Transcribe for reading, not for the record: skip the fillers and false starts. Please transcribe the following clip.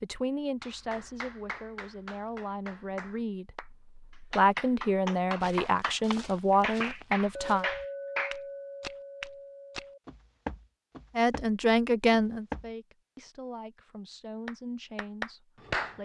Between the interstices of wicker was a narrow line of red reed, blackened here and there by the action of water and of time. Ate and drank again and spake, feast alike from stones and chains.